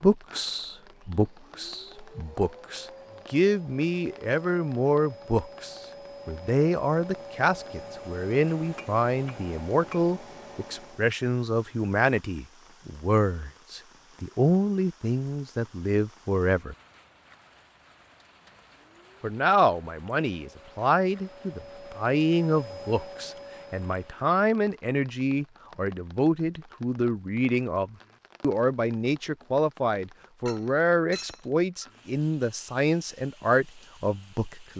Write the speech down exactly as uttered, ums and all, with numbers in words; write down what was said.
Books, books, books, give me evermore books, for they are the caskets wherein we find the immortal expressions of humanity, words, the only things that live forever. For now my money is applied to the buying of books, and my time and energy are devoted to the reading of them. You are by nature qualified for rare exploits in the science and art of book